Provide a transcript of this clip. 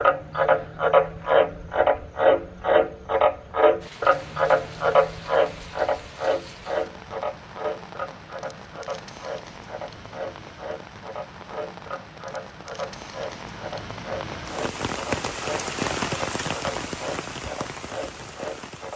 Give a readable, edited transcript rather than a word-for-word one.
(no speech)